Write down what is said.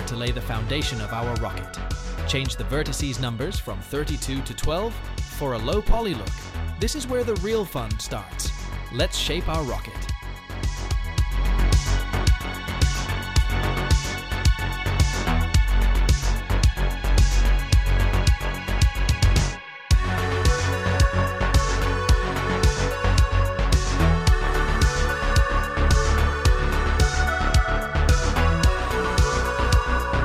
to lay the foundation of our rocket. Change the vertices numbers from 32 to 12 for a low poly look. This is where the real fun starts. Let's shape our rocket.